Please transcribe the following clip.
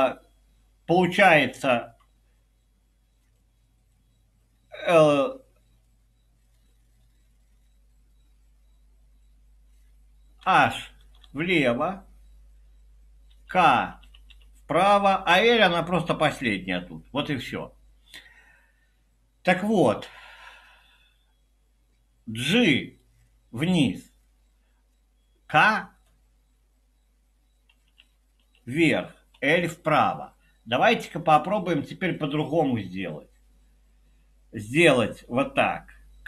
получается, H влево, K вправо, а L она просто последняя тут. Вот и все. Так вот, G вниз, K вверх, L вправо. Давайте-ка попробуем теперь по-другому сделать. Сделать вот так.